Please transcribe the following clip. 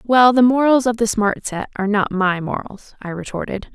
"Well, the morals of the smart set are not my morals," I retorted.